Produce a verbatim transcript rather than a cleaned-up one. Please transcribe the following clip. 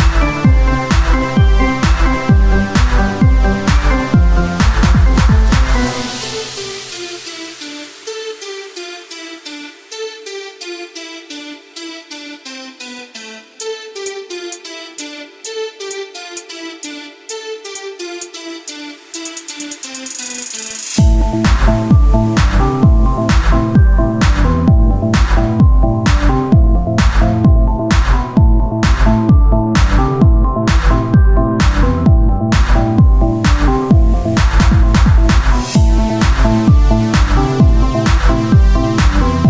(no speech)